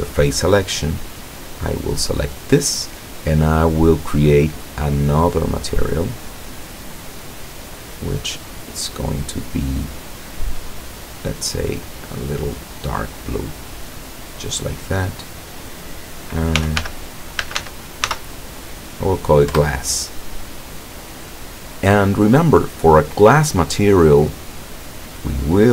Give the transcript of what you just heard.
the face selection, I will select this and I will create another material, which is going to be, let's say, a little dark blue, just like that. I will call it glass. And remember, for a glass material, we will